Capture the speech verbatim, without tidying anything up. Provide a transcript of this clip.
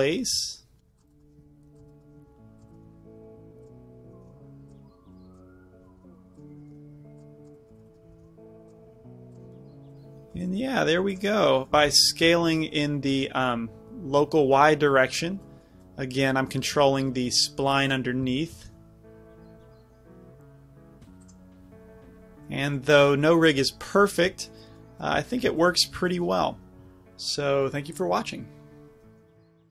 place. And yeah, there we go. By scaling in the um, local Y direction, again, I'm controlling the spline underneath. And though no rig is perfect, uh, I think it works pretty well. So thank you for watching.